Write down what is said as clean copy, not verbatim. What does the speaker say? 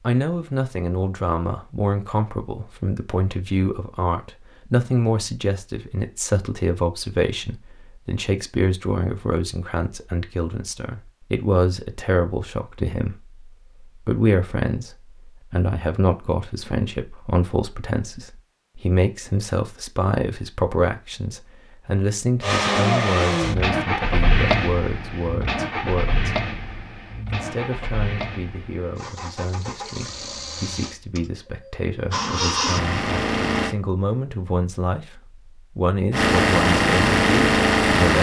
I know of nothing in all drama more incomparable from the point of view of art, nothing more suggestive in its subtlety of observation than Shakespeare's drawing of Rosencrantz and Guildenstern. It was a terrible shock to him. But we are friends, and I have not got his friendship on false pretenses. He makes himself the spy of his proper actions, and listening to his own words knows them to be but words. Instead of trying to be the hero of his own history, he seeks to be the spectator of his own act. A single moment of one's life, one is what one is going to do.